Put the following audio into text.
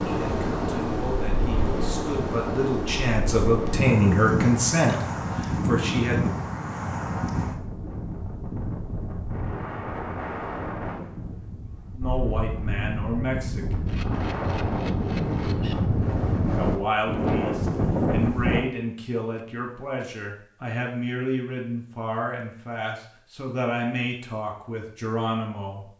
inconceivable that he stood but little chance of obtaining her consent, for she had no white man or Mexican, a wild beast, and raid and kill at your pleasure. I have merely ridden far and fast so that I may talk with Geronimo.